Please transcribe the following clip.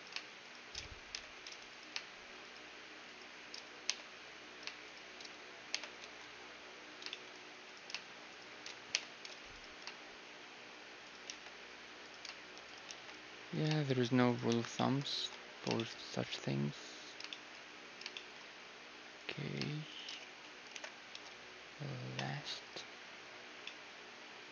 Yeah, there is no rule of thumbs for such things. Okay. Last.